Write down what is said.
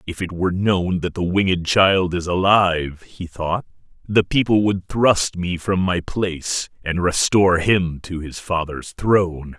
If it were known that the winged child is alive, he thought, the people would thrust me from my place and restore him to his father's throne.